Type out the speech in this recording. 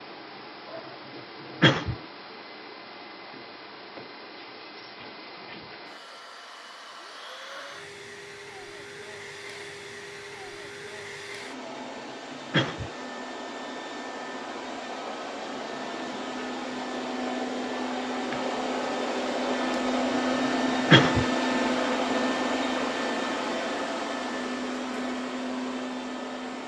(no speech)